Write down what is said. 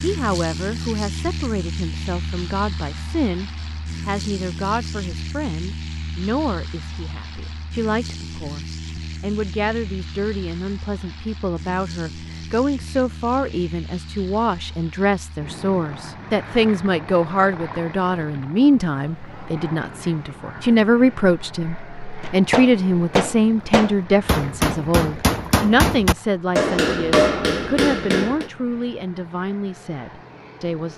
He, however, who has separated himself from God by sin, has neither God for his friend, nor is he happy. She liked the poor, and would gather these dirty and unpleasant people about her, going so far even as to wash and dress their sores. That things might go hard with their daughter in the meantime, they did not seem to foresee. She never reproached him, and treated him with the same tender deference as of old. Nothing, said Licentius, could have been more truly and divinely said. Day was